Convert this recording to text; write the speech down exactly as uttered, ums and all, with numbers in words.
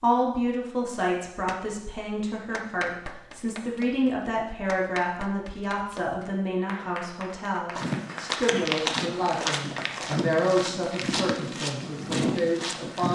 All beautiful sights brought this pang to her heart since the reading of that paragraph on the piazza of the Mena House Hotel. Stimulus for Latin, a narrow set of circumstances that gave